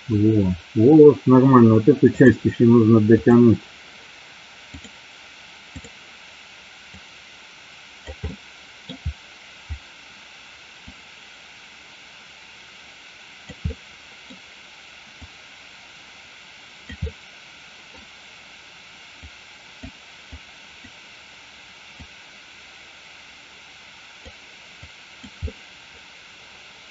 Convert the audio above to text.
Вот, нормально. Вот эту часть еще нужно дотянуть.